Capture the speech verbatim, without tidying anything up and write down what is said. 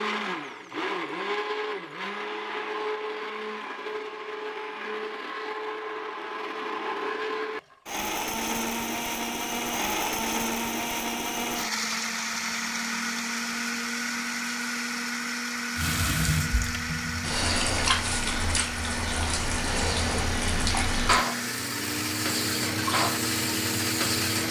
(no speech)